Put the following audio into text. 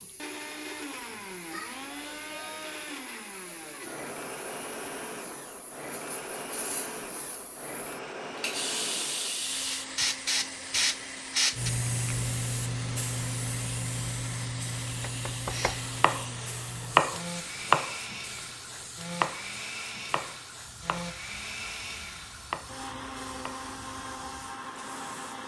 (no speech)